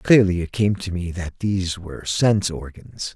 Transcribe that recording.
Clearly it came to me that these were sense organs.